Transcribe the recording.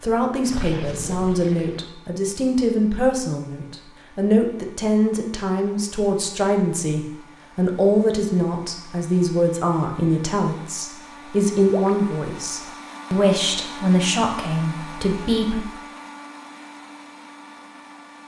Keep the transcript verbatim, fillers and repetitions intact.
Throughout these papers sounds a note, a distinctive and personal note, a note that tends at times towards stridency, and all that is not, as these words are in italics, is in one voice. Wished, when the shock came, to be